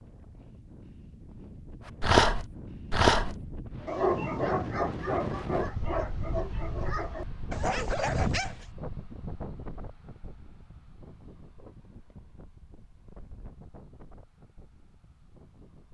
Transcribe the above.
(no speech)